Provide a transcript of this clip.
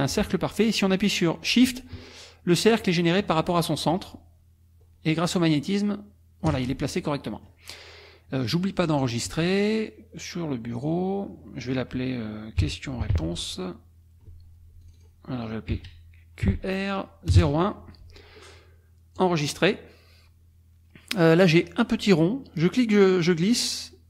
un cercle parfait. Et si on appuie sur Shift, le cercle est généré par rapport à son centre. Et grâce au magnétisme, voilà, il est placé correctement. J'oublie pas d'enregistrer sur le bureau. Je vais l'appeler question-réponse. Alors je vais l'appeler QR01. Enregistrer. Là j'ai un petit rond. Je clique, je glisse.